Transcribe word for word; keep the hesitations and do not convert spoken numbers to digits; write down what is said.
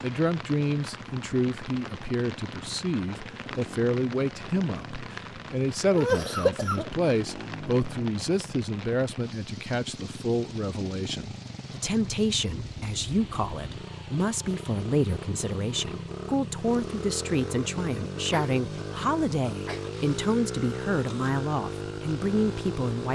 The drunk dreams, in truth, he appeared to perceive, but fairly waked him up, and he settled himself in his place, both to resist his embarrassment and to catch the full revelation. Temptation, as you call it, must be for later consideration. Gould tore through the streets in triumph, shouting, "Holiday!" in tones to be heard a mile off, and bringing people in white